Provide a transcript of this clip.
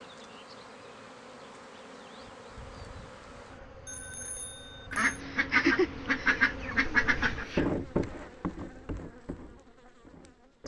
(no speech)